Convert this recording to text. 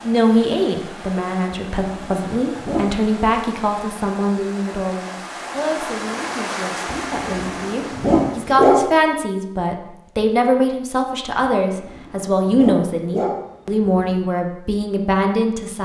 No, he ate, the man answered pleasantly, and turning back he called to someone leaning the doorway. Hello, Susan, that he's got his fancies, but they've never made him selfish to others, as well you know, Sydney. Early morning we're being abandoned to